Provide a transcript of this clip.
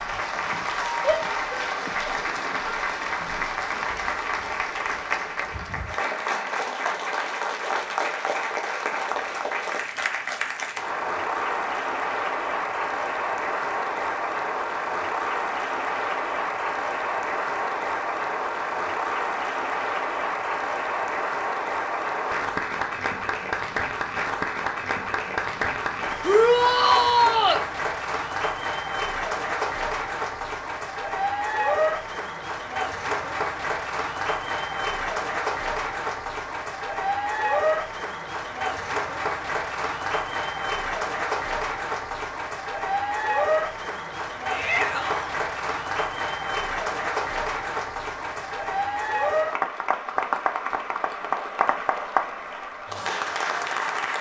(no speech)